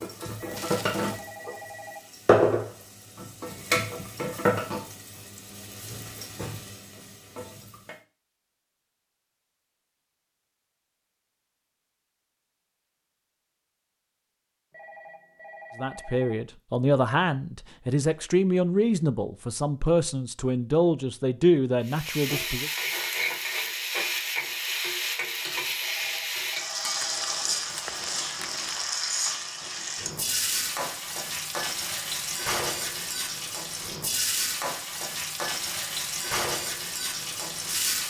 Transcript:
That period. On the other hand, it is extremely unreasonable for some persons to indulge as they do their natural disposition.